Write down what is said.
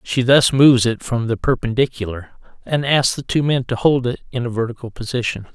She thus moves it from the perpendicular and asks the two men to hold it in a vertical position.